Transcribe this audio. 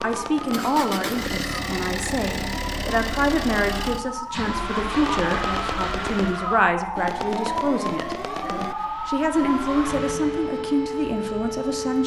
I speak in all our interests when I say that our private marriage gives us a chance for the future, if opportunities arise, of gradually disclosing it. She has an influence that is something akin to the influence of a sunshine.